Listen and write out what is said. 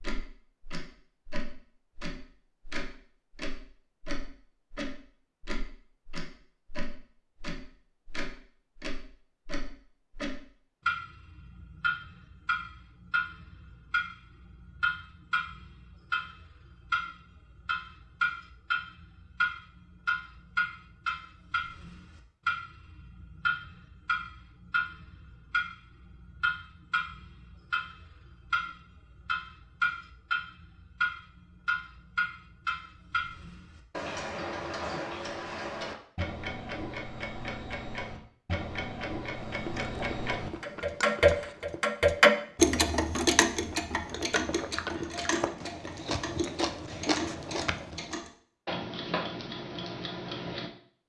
(no speech)